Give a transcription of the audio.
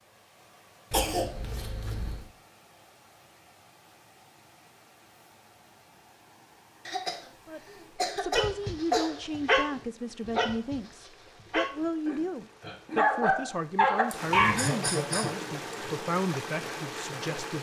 Supposing you don't change back as Mr. Bethany thinks, what will you do? Put forth this argument are entirely willing to acknowledge the profound effect of suggestive